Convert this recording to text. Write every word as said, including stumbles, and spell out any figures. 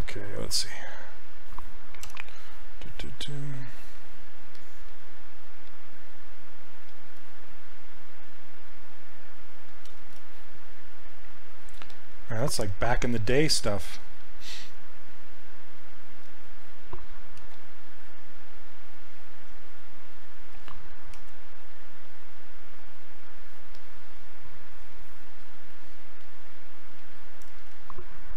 Okay, let's see. Do, do, do. That's like back in the day stuff.